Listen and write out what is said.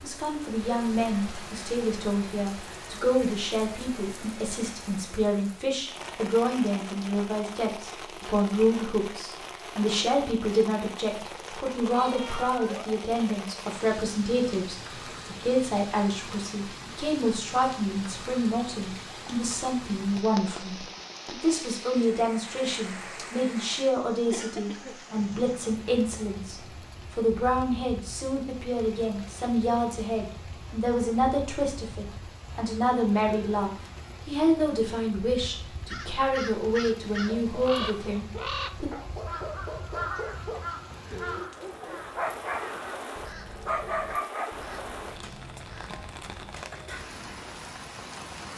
It's fun for the young men, as Dave is told here, to go with the Shell people and assist in spearing fish or drawing them from nearby depths upon ruled hooks. And the Shell people did not object, but were rather proud of the attendance of representatives of the hillside aristocracy. It came most strikingly in spring and autumn, and was something wonderful. But this was only a demonstration, made in sheer audacity and blitzing insolence, for the brown head soon appeared again some yards ahead, and there was another twist of it, and another merry laugh. He had no defined wish to carry her away to a new home with him,